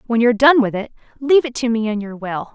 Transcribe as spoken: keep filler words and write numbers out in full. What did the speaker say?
When you're done with it, leave it to me in your will.